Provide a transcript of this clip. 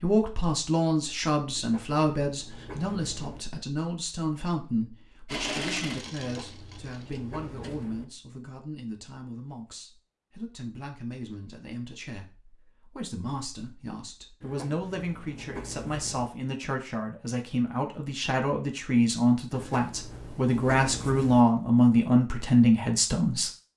He walked past lawns, shrubs and flower beds and only stopped at an old stone fountain, which tradition declares to have been one of the ornaments of the garden in the time of the monks. He looked in blank amazement at the empty chair. "Where's the master?" he asked. There was no living creature except myself in the churchyard as I came out of the shadow of the trees onto the flat, where the grass grew long among the unpretending headstones.